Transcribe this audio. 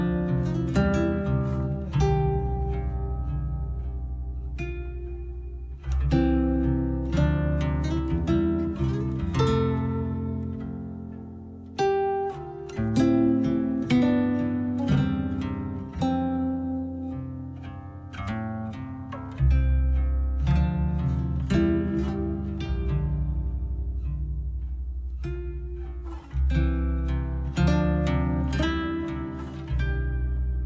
(no speech)